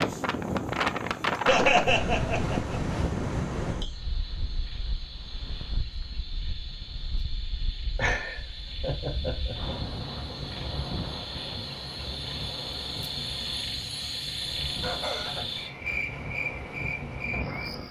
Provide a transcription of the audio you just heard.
(no speech)